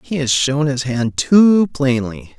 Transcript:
He has shown his hand too plainly.